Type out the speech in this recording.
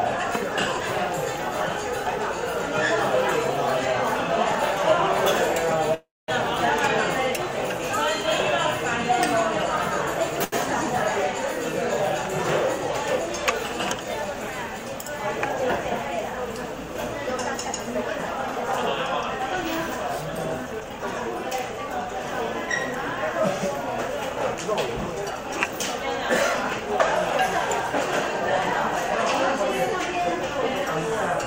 (no speech)